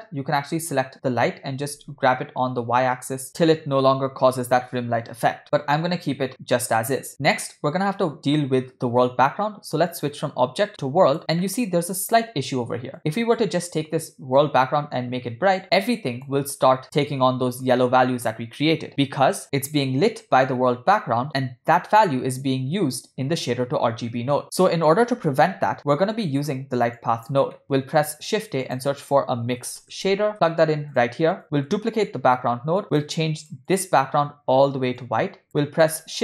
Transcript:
you can actually select the light and just grab it on the y-axis till it no longer causes that rim light effect. But I'm going to keep it just as is. Next, we're going to have to deal with the world background. So let's switch from object to world, and you see there's a slight issue over here. If we were to just take this world background and make it bright, everything will start taking on those yellow values that we created because it's being lit by the world background, and that value is being used in the shader to RGB node. So in order to prevent that, we're going to be using the light path node. We'll press Shift A and search for a mix shader, plug that in right here. We'll duplicate the background node. We'll change this background all the way to white. We'll press Shift